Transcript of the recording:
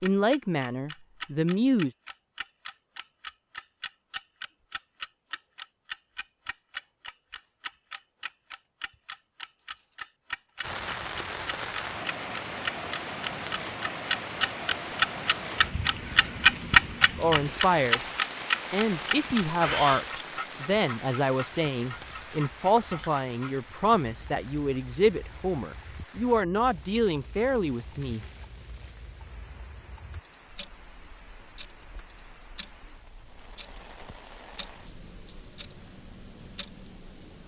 In like manner, the Muse or inspired. And if you have art, then, as I was saying, in falsifying your promise that you would exhibit Homer, you are not dealing fairly with me.